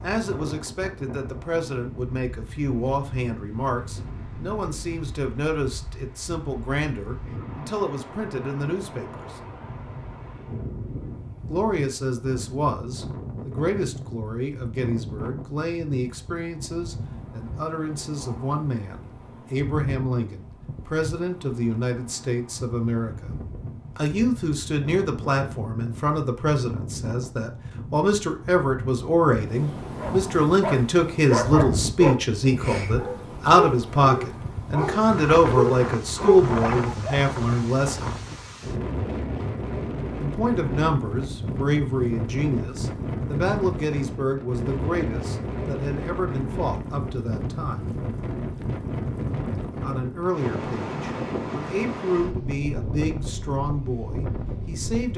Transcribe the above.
As it was expected that the president would make a few offhand remarks, no one seems to have noticed its simple grandeur until it was printed in the newspapers. Glorious as this was, the greatest glory of Gettysburg lay in the experiences and utterances of one man, Abraham Lincoln, President of the United States of America. A youth who stood near the platform in front of the president says that while Mr. Everett was orating, Mr. Lincoln took his little speech, as he called it, out of his pocket and conned it over like a schoolboy with a half-learned lesson. In point of numbers, bravery, and genius, the Battle of Gettysburg was the greatest that had ever been fought up to that time. On an earlier page, when Abe grew to be a big, strong boy, he saved